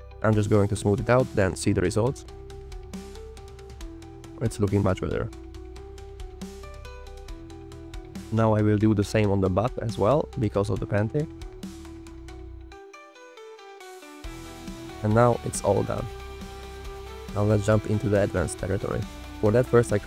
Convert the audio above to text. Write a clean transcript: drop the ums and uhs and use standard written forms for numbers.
I'm just going to smooth it out, then see the results. It's looking much better. Now I will do the same on the butt as well, because of the panty. And now it's all done. Now let's jump into the advanced territory. For that, first I